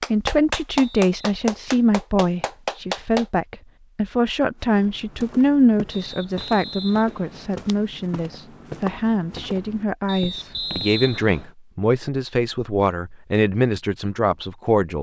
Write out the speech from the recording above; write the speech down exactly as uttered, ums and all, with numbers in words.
In twenty-two days I shall see my boy." She fell back, and for a short time she took no notice of the fact that Margaret sat motionless, her hand shading her eyes. I gave him drink, moistened his face with water, and administered some drops of cordial.